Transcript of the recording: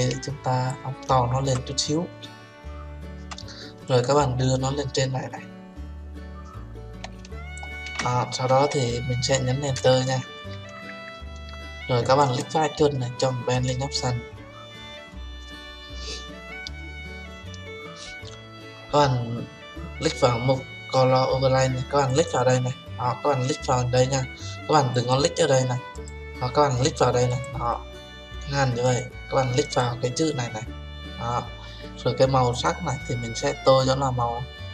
chúng ta phóng to nó lên chút xíu, rồi các bạn đưa nó lên trên này này. Sau đó thì mình sẽ nhấn Enter nha. Rồi các bạn click vào icon này, chọn Blend Option. Các bạn click vào mục Color Overlay này, các bạn click vào đây này. Đó, các bạn click vào đây nha. Các bạn đừng có click ở đây này. Đó, các bạn click vào đây này. Đó, ngàn như vậy. Các bạn click vào cái chữ này này. Đó. Rồi cái màu sắc này thì mình sẽ tô cho nó màu